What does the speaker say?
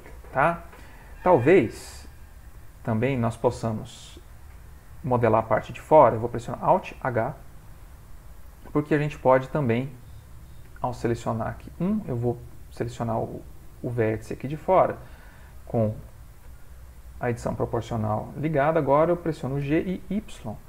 tá? Talvez também nós possamos modelar a parte de fora. Eu vou pressionar Alt H, porque a gente pode também, ao selecionar aqui eu vou selecionar o vértice aqui de fora com a edição proporcional ligada. Agora eu pressiono G e Y